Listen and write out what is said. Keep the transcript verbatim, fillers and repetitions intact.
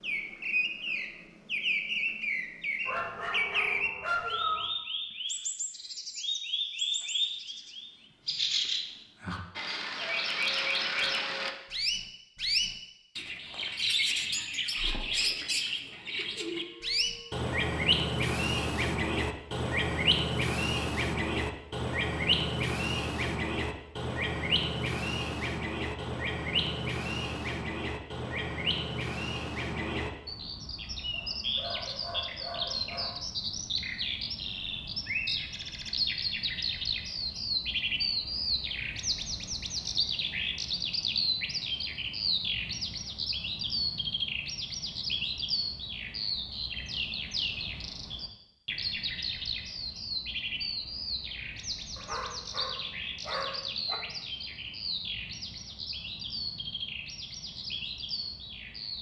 (no speech)